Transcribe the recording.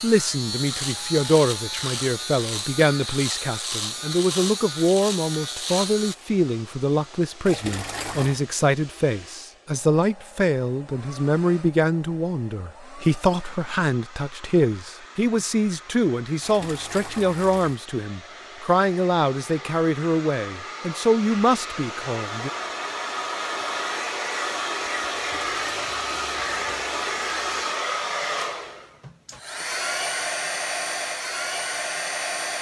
"Listen, Dmitri Fyodorovich, my dear fellow," began the police captain, and there was a look of warm, almost fatherly feeling for the luckless prisoner on his excited face. As the light failed and his memory began to wander, he thought her hand touched his. He was seized too, and he saw her stretching out her arms to him, crying aloud as they carried her away. "And so you must be calmed."